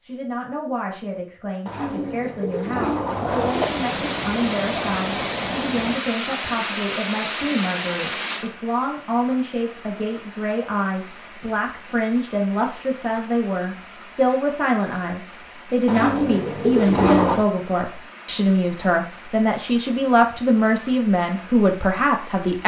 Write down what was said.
She did not know why she had exclaimed, she scarcely knew how, but when she met this unembarrassed silence, she began to think that possibly it might be Marguerite. Its long almond-shaped agate gray eyes, black-fringed and lustrous as they were, still were silent eyes. They did not speak even to Denis Oglethorpe. It should amuse her, then, that she should be left to the mercy of men who would perhaps have the